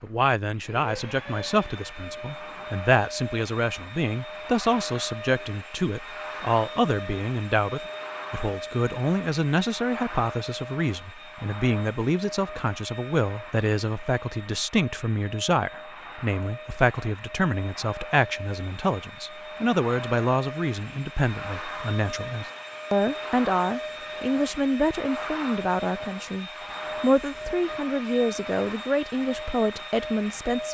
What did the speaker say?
But why then should I subject myself to this principle, and that simply as a rational being, thus also subjecting to it all other being endowed with it? It holds good only as a necessary hypothesis of reason in a being that believes itself conscious of a will, that is, of a faculty distinct from mere desire, namely, a faculty of determining itself to action as an intelligence, in other words, by laws of reason independently on natural laws. And are Englishmen better informed about our country? More than 300 years ago, the great English poet Edmund Spenser